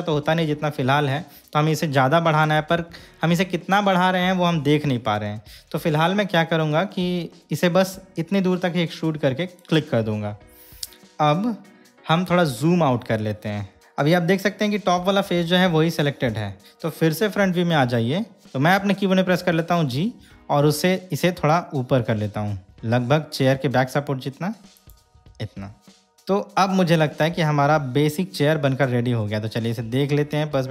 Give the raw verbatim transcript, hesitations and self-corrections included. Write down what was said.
तो होता नहीं जितना फ़िलहाल है, तो हमें इसे ज़्यादा बढ़ाना है, पर हम इसे कितना बढ़ा रहे हैं वो हम देख नहीं पा रहे हैं। तो फ़िलहाल मैं क्या करूँगा कि इसे बस इतनी दूर तक एक्सट्रूड करके क्लिक कर दूँगा। अब हम थोड़ा जूम आउट कर लेते हैं। अभी आप देख सकते हैं कि टॉप वाला फेस जो है वही सिलेक्टेड है। तो फिर से फ्रंट व्यू में आ जाइए। तो मैं अपने कीबोर्ड में प्रेस कर लेता हूँ जी और उससे इसे थोड़ा ऊपर कर लेता हूँ, लगभग चेयर के बैक सपोर्ट जितना, इतना। तो अब मुझे लगता है कि हमारा बेसिक चेयर बनकर रेडी हो गया। तो चलिए इसे देख लेते हैं। बस